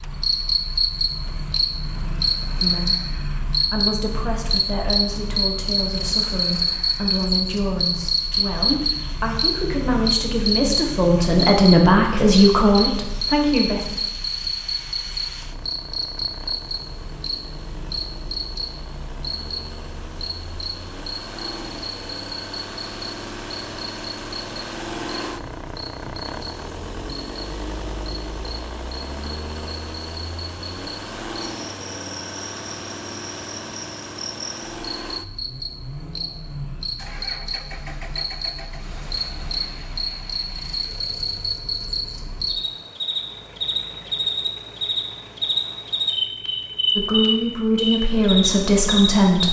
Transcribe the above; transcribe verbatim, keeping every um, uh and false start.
and was depressed with their earnestly told tales of suffering and long endurance. Well, I think we can manage to give Mister Thornton a dinner back, as you call it. Thank you, Bessie. The gloomy, brooding appearance of discontent